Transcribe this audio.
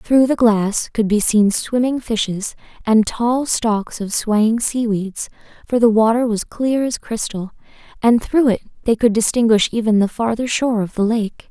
Through the glass could be seen swimming fishes and tall stalks of swaying seaweeds, for the water was clear as crystal, and through it they could distinguish even the farther shore of the lake.